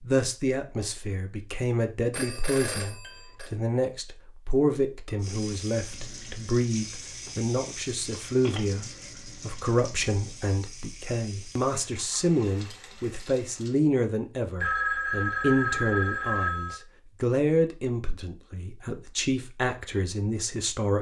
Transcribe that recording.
Thus the atmosphere became a deadly poison to the next poor victim who was left to breathe the noxious effluvia of corruption and decay. Master Simeon, with face leaner than ever and in-turning eyes, glared impotently at the chief actors in this historic